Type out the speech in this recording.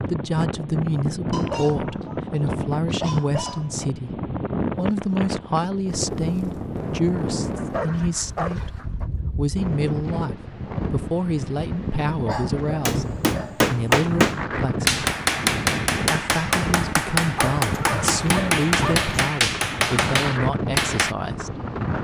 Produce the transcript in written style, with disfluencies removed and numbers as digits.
the judge of the municipal court in a flourishing western city, one of the most highly esteemed jurists in his state, was in middle life before his latent power was aroused, and illiterate perplexity. Our faculties become dull and soon lose their power if they are not exercised.